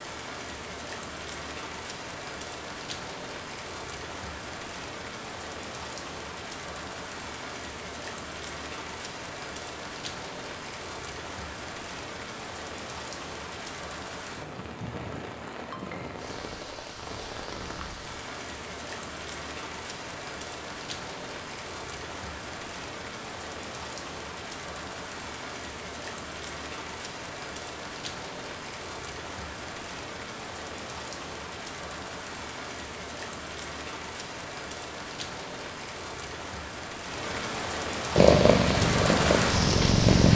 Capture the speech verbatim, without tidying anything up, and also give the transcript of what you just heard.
(no speech)